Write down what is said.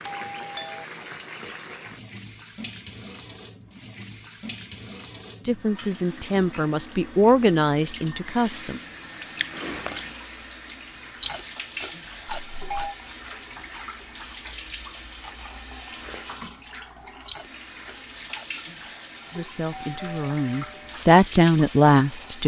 Differences in temper must be organized into custom. Herself into her own, sat down at last to